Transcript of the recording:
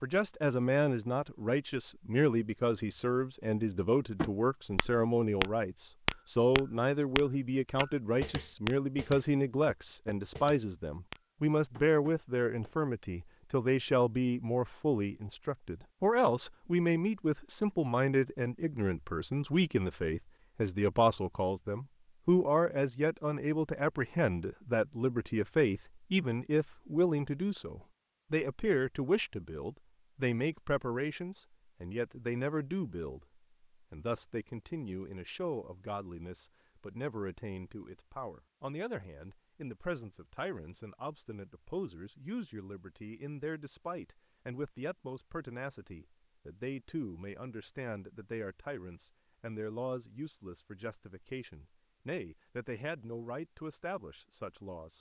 For just as a man is not righteous merely because he serves and is devoted to works and ceremonial rites, so neither will he be accounted righteous merely because he neglects and despises them. We must bear with their infirmity till they shall be more fully instructed. Or else we may meet with simple-minded and ignorant persons, weak in the faith, as the Apostle calls them, who are as yet unable to apprehend that liberty of faith, even if willing to do so. They appear to wish to build, they make preparations, and yet they never do build, and thus they continue in a show of godliness, but never attain to its power. On the other hand, in the presence of tyrants and obstinate opposers, use your liberty in their despite, and with the utmost pertinacity, that they too may understand that they are tyrants, and their laws useless for justification, nay, that they had no right to establish such laws.